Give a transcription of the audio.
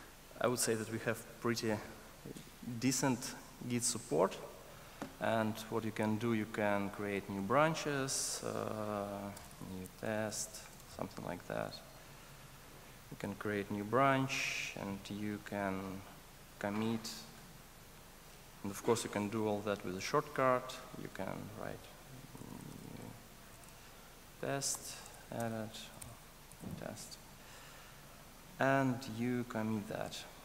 I would say that we have pretty decent Git support. And what you can do, you can create new branches, new test, something like that. You can create new branch, and you can commit. And of course, you can do all that with a shortcut. You can write new test, edit, test, and you commit that.